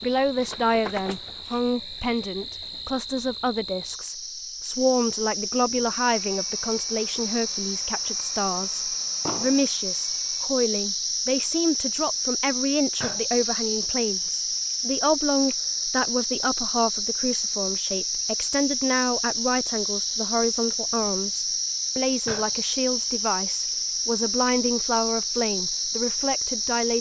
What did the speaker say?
Below this diadem hung, pendant, clusters of other discs, swarmed like the globular hiving of the constellation Hercules' captured stars. Vermiceous, coiling, they seemed to drop from every inch of the overhanging plains. The oblong that was the upper half of the cruciform shape extended now at right angles to the horizontal arms. Blazoned like a shield's device was a blinding flower of flame, the reflected dilated